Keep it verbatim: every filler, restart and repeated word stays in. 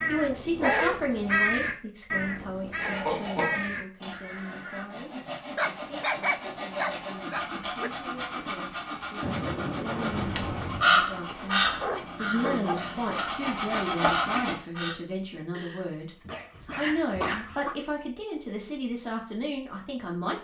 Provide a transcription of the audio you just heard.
You wouldn't see no suffering anyway, exclaimed the poet in a tone of mingled concern and inquiry. Yes, dear, said Theodore, eagerly, and twenty years ago he overlooked all men's eyes with a dark pencil. His manner was quite too grave and decided for her to venture another word. "I know, but if I could get into the city this afternoon I think I might